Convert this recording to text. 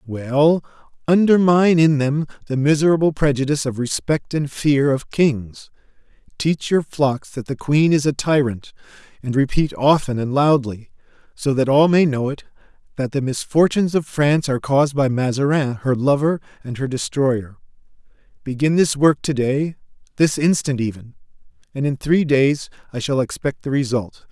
Well, undermine in them the miserable prejudice of respect and fear of kings. Teach your flocks that the queen is a tyrant, and repeat often and loudly, so that all may know it, that the misfortunes of France are caused by Mazarin, her lover and her destroyer. Begin this work today, this instant even, and in 3 days I shall expect the result.